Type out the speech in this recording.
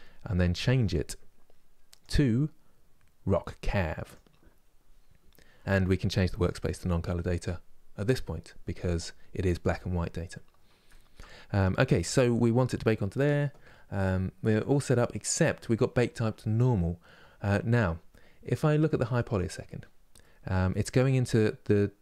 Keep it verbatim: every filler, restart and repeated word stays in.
and then change it to rock cav. And we can change the workspace to non-color data at this point because it is black and white data. Um, okay, so we want it to bake onto there. Um, we're all set up except we got bake type to normal. Uh, now, if I look at the high poly a second, um, it's going into the